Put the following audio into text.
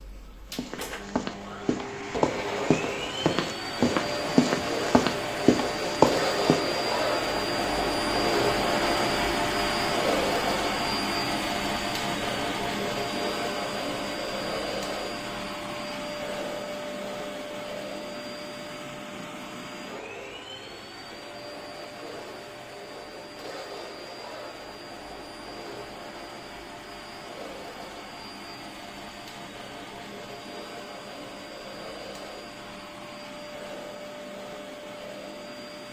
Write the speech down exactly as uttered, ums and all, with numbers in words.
(no speech)